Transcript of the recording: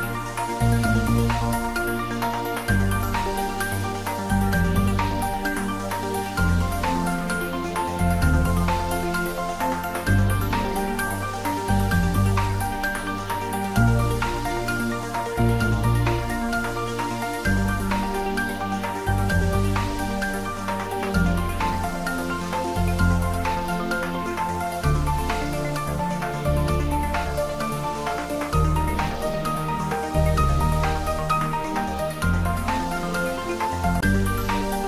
(no speech)